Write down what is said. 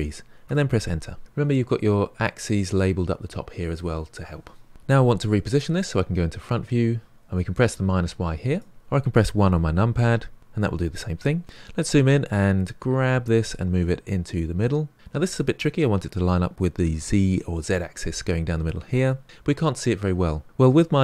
and then press enter. Remember, you've got your axes labelled up the top here as well to help. Now I want to reposition this, so I can go into front view and we can press the -Y here, or I can press 1 on my numpad and that will do the same thing. Let's zoom in and grab this and move it into the middle. Now this is a bit tricky. I want it to line up with the Z or Z axis going down the middle here, but we can't see it very well. Well, with my